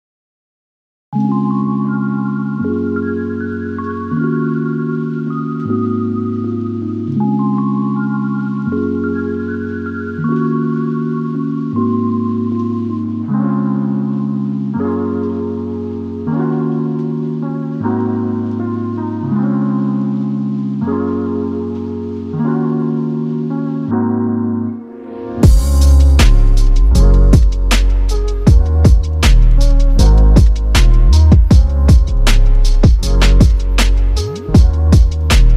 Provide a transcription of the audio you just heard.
(no speech)